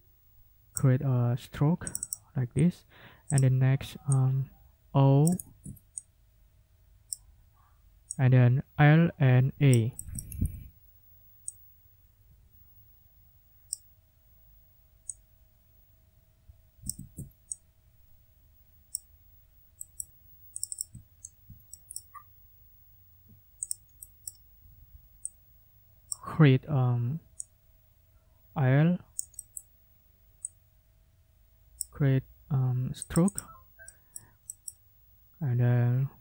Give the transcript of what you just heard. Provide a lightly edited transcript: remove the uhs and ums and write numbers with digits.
create a stroke like this, and then next O, and then L and A. Create L, create stroke, and then